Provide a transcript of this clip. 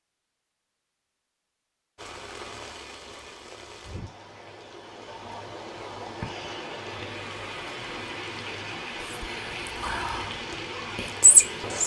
Well, it seems